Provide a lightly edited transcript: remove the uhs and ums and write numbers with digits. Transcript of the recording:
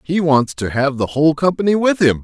He wants to have the whole company with him.